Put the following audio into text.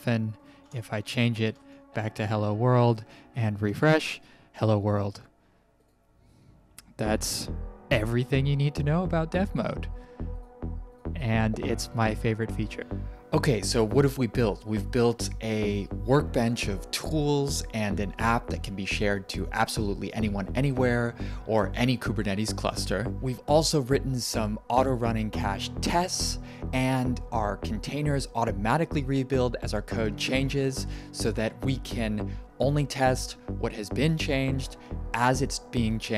And if I change it back to hello world and refresh, hello world. That's everything you need to know about dev mode. And it's my favorite feature. Okay, so what have we built? We've built a workbench of tools and an app that can be shared to absolutely anyone, anywhere, or any Kubernetes cluster. We've also written some auto-running cache tests, and our containers automatically rebuild as our code changes so that we can only test what has been changed as it's being changed.